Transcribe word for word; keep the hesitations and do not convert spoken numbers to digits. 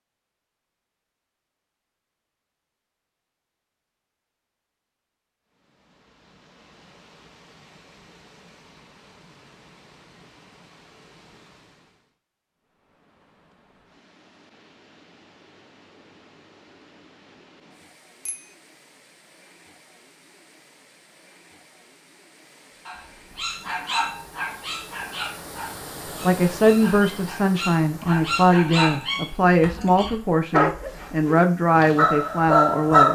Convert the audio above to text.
Like a sudden burst of sunshine on a cloudy day, apply a small proportion and rub dry with a flannel or leather.